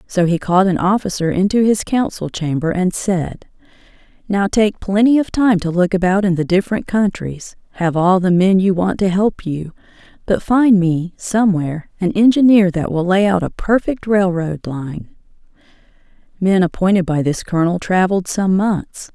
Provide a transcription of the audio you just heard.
So he called an officer into his council chamber and said, "Now take plenty of time to look about in the different countries, have all the men you want to help you, but find me, somewhere, an engineer that will lay out a perfect railroad line." Men appointed by this colonel traveled some months.